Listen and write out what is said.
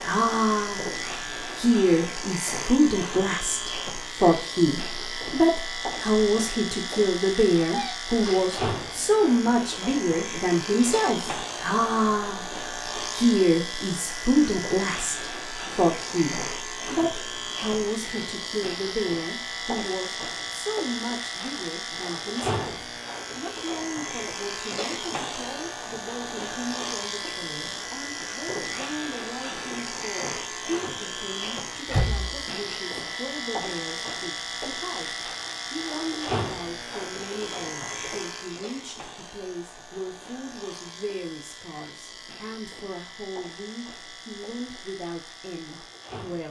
Here is Buddha Blast, thought he. But how was he to kill the bear, who was so much bigger than himself? Here is Buddha Blast, thought he. But how was he to kill the bear, who was so much bigger than himself? Not knowing what to make of the story, the boy continued on the trail, and went down the right hand path. He came to the clump of bushes where the bears used to hide. He wandered about for many days till he reached a place where food was very scarce, and for a whole week he went without any. Well,